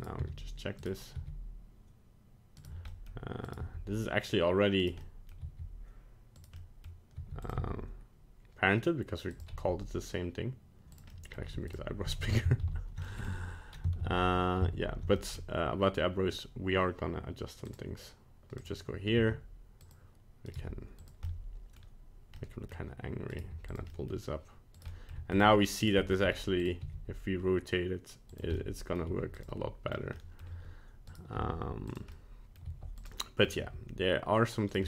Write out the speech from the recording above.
Now we just check this. This is actually already parented because we called it the same thing. Can actually make his eyebrows bigger. Yeah, but about the eyebrows, we are gonna adjust some things. We'll just go here. We can make him look kind of angry. Kind of pull this up, and now we see that this actually, if we rotate it, it's gonna work a lot better. But yeah, there are some things